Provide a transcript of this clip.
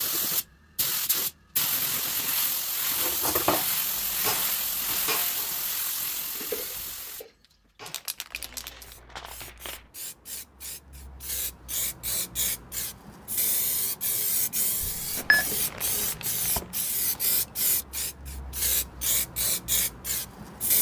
(no speech)